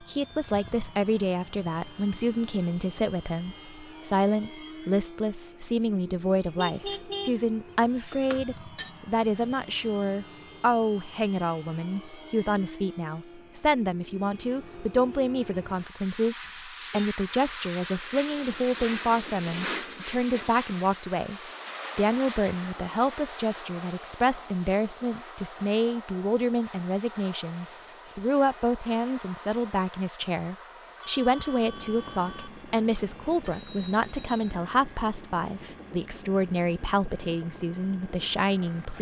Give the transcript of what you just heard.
Keith was like this every day after that, when Susan came in to sit with him. Silent, listless, seemingly devoid of life. "Susan, I'm afraid, that is, I'm not sure." "Oh, hang it all, woman." He was on his feet now. "Send them if you want to, but don't blame me for the consequences." And with a gesture as if flinging the whole thing far from him, he turned his back and walked away. Daniel Burton, with a helpless gesture that expressed embarrassment, dismay, bewilderment, and resignation, threw up both hands and settled back in his chair. She went away at 2:00, and Mrs. Colebrook was not to come until 5:30. The extraordinary, palpitating Susan, with the shining,